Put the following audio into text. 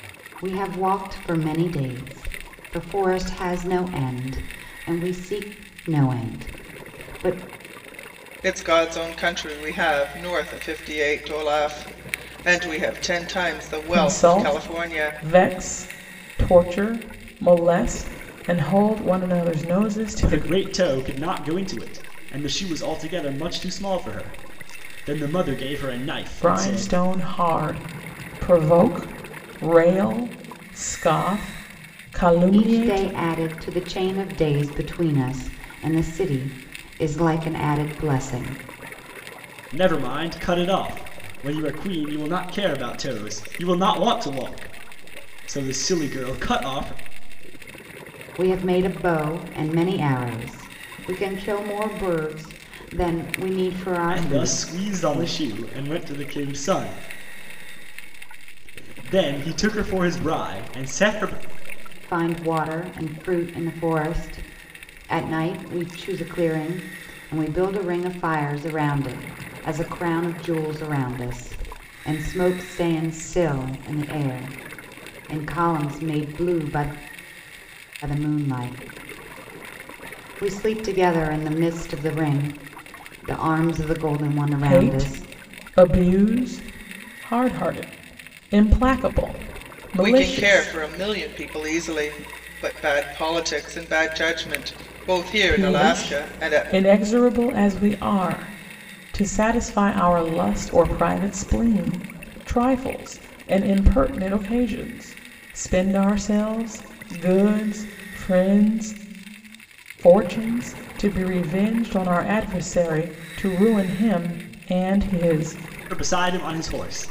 We have walked for many days. The forest has no end, and we seek no end. But it's God's own country we have north of 58, Olaf. And we have 10 times the wealth of California. Vex, torture, molest, and hold one another's noses to the great toe could not go into it, and the shoe was altogether much too small for her. Then the mother gave her a knife. Grindstone hard, provoke, rail, scoff, calumniate. Each day added to the chain of days between us and the city is like an added blessing. Never mind, cut it off. When you are queen, you will not care about toes. You will not want to walk. So the silly girl cut off. We have made a bow and many arrows. We can kill more birds than we need for our food. And thus squeezed on the shoe and went to the king's son. Then he took her for his bride and set her. Find water and fruit in the forest. At night we choose a clearing and we build a ring of fires around it, as a crown of jewels around us, and smoke stands still in the air, in columns made blue by the moonlight. We sleep together in the midst of the ring, the arms of the golden one around us. Abuse, hard-hearted, implacable, malicious. We can care for 1 million people easily, but bad politics and bad judgment, both here in Alaska and at... Inexorable as we are, to satisfy our lust or private spleen, trifles and impertinent occasions, spend ourselves, goods, friends, fortunes, to be revenged on our adversary, to ruin him and his. Beside him on his horse.